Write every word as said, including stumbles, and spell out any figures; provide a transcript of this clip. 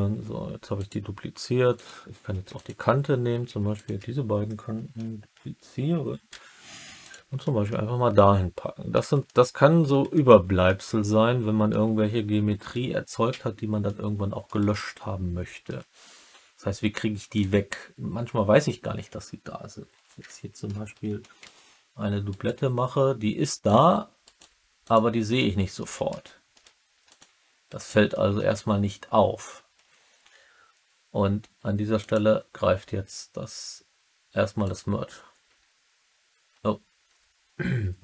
So, jetzt habe ich die dupliziert. Ich kann jetzt auch die Kante nehmen, zum Beispiel diese beiden Kanten duplizieren und zum Beispiel einfach mal dahin packen. Das sind, das kann so Überbleibsel sein, wenn man irgendwelche Geometrie erzeugt hat, die man dann irgendwann auch gelöscht haben möchte. Das heißt, wie kriege ich die weg? Manchmal weiß ich gar nicht, dass sie da sind. Jetzt hier zum Beispiel eine Dublette mache, die ist da, aber die sehe ich nicht sofort. Das fällt also erstmal nicht auf. Und an dieser Stelle greift jetzt das erstmal das Merge. Oh.